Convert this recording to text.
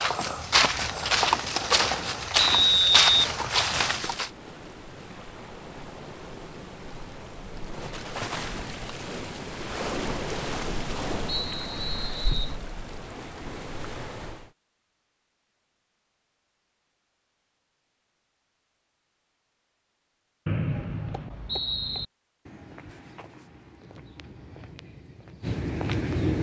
(no speech)